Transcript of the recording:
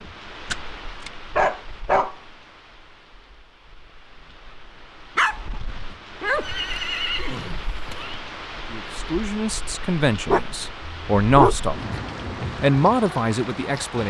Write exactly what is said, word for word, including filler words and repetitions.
Exclusionists' conventions, or Nostoc, and modifies it with the explanation